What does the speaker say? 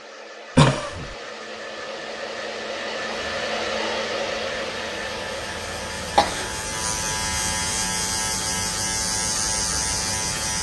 (no speech)